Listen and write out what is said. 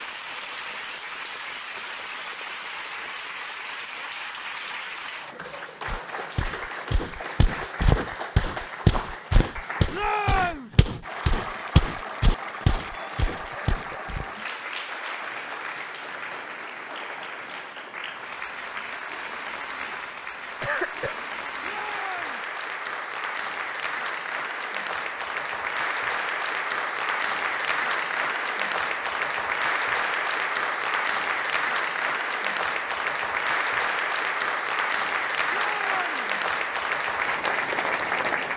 (no speech)